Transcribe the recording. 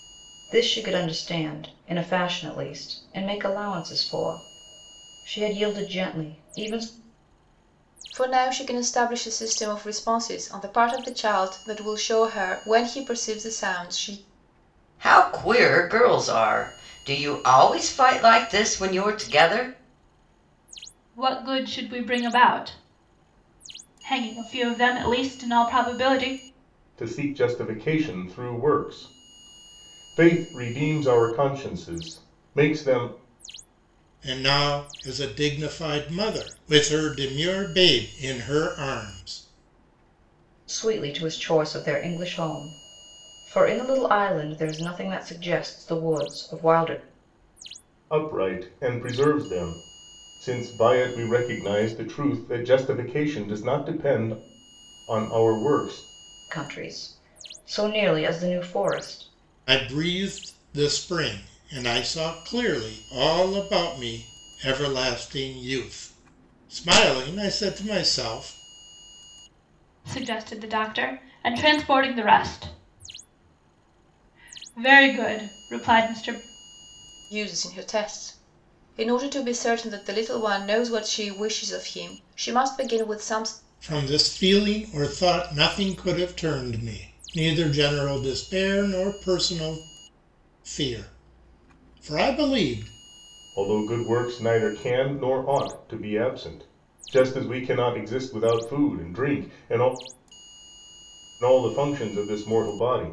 This she could understand, in a fashion at least, and make allowances for. She had yielded gently, even for now she can establish a system of responses on the part of the child that will show her when he perceives the sounds she... How queer girls are! Do you always fight like this when you're together? What good should we bring about? Hanging a few of them, at least, in all probability. To seek justification through works. Faith redeems our consciences, makes them... And now, as a dignified mother, with her demure babe in her arms. Sweetly to his choice of their English home, for in the little island there is nothing that suggests the woods of wilder. Upright and preserves them, since by it we recognize the truth that justification does not depend on our works. Countries, so nearly as the New Forest. I breathed the spring, and I saw clearly all about me everlasting youth. Smiling, I said to myself, suggested the doctor, and transporting the rest. Very good, replied Mr. Uses in her tests. In order to be certain that the little one knows what she wishes of him, she must begin with some... From this feeling or thought nothing could have turned me, neither general despair nor personal fear. For I believed, although good works neither can nor ought to be absent, just as we cannot exist without food and drink and all the functions of this mortal body.